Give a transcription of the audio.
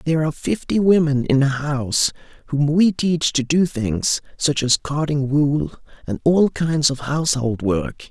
There are 50 women in the house whom we teach to do things such as carding wool and all kinds of household work.